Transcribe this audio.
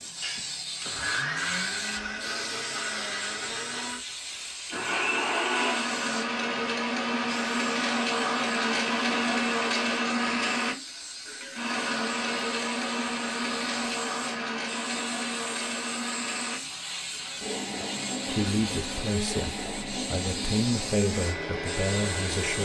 To leave with pleasure, I obtain the favour that the bearer has assured